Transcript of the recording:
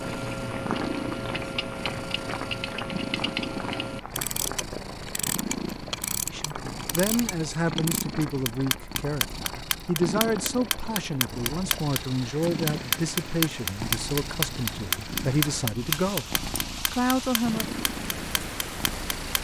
Then, as happens to people of weak character, he desired so passionately once more to enjoy that dissipation he was so accustomed to that he decided to go. Clouds on him.